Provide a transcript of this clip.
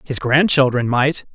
His grandchildren might.